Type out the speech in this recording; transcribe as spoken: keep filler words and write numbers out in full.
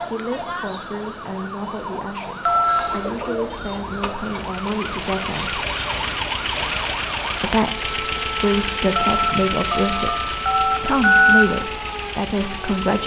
He lives for thrills and novel reactions, and usually spares no pain or money to get them. "Attack!" breathed the cat neighbor of Worsted. "Come, neighbors, let us congratulate